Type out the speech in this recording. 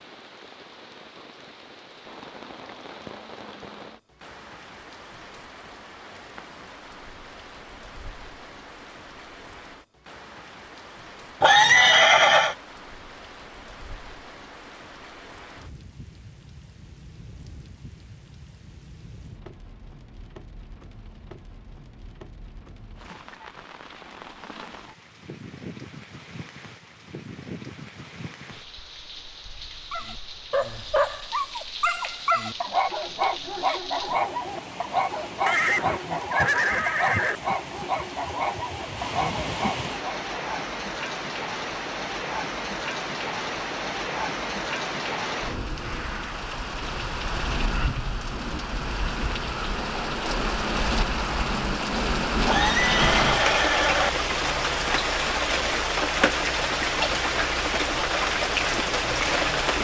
(no speech)